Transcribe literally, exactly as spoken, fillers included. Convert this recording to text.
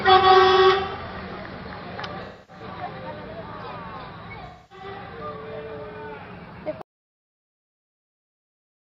(no speech)